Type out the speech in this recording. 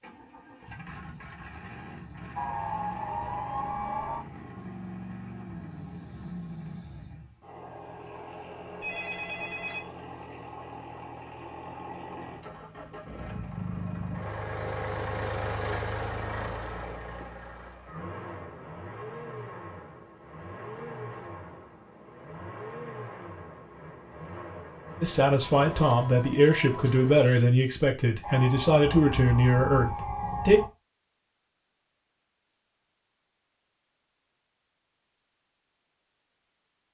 This satisfied Tom that the airship could do better than he expected, and he decided to return nearer Earth.